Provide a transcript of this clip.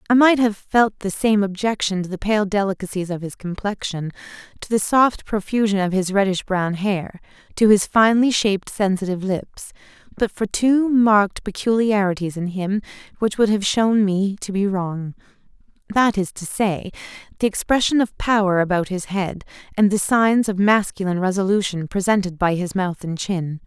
I might have felt the same objection to the pale delicacies of his complexion, to the soft profusion of his reddish-brown hair, to his finely shaped sensitive lips, but for 2 marked peculiarities in him which would have shown me to be wrong. That is to say, the expression of power about his head, and the signs of masculine resolution presented by his mouth and chin.